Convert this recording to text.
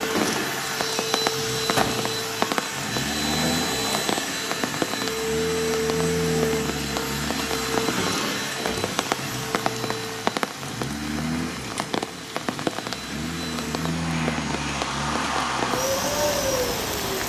(no speech)